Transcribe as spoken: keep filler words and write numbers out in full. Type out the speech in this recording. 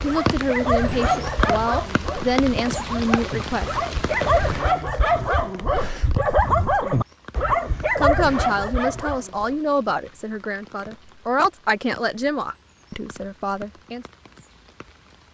He looked at her with an impatient, "Well?" Then, in answer to her mute request, "Come, come, child, you must tell us all you know about it," said her grandfather. "Or else I can't let Jim off, too," said her father.